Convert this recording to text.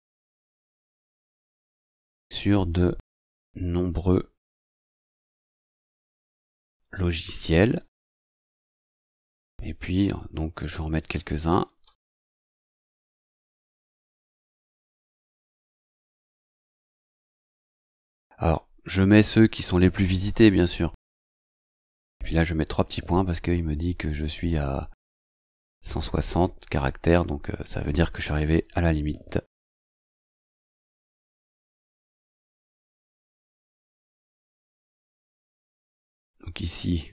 sur de nombreux logiciels. Et puis, donc, je vais en mettre quelques-uns. Alors, je mets ceux qui sont les plus visités, bien sûr. Puis là, je mets 3 petits points parce qu'il me dit que je suis à 160 caractères, donc ça veut dire que je suis arrivé à la limite. Donc ici,